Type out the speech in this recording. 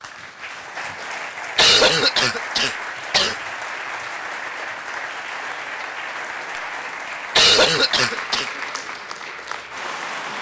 (no speech)